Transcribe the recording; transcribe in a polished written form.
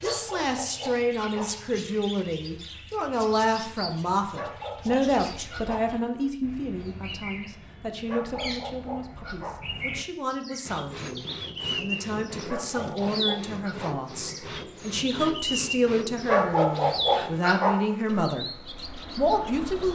This last strain on his credulity, drawing a laugh from Moffatt. "No doubt, but I have an uneasy feeling, at times, that she looks upon the children as puppies." What she wanted was solitude, and the time to put some order into her thoughts, and she hoped to steal into her room without meeting her mother. "More beautiful